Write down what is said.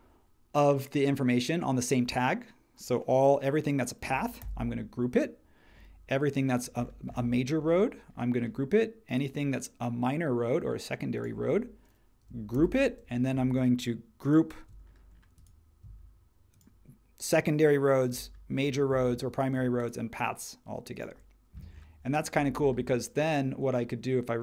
of the information on the same tag. So everything that's a path, I'm going to group it. Everything that's a major road, I'm going to group it. Anything that's a minor road or a secondary road, group it. And then I'm going to group secondary roads, major roads or primary roads and paths all together. And that's kind of cool because then what I could do if I